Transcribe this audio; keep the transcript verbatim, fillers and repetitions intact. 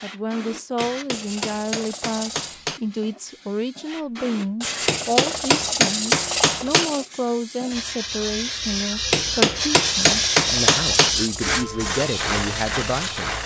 But when the soul is entirely passed into its original being, all these things no more cause any separation or partition. In the house, where you could easily get it when you had to buy things.